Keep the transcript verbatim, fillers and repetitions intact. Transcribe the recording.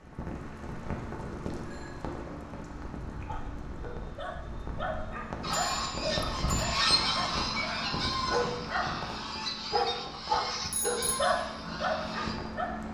(no speech)